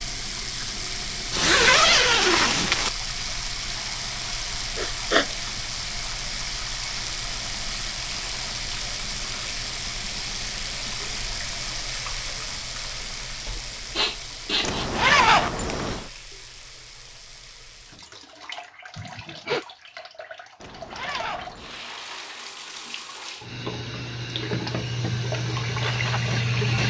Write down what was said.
(no speech)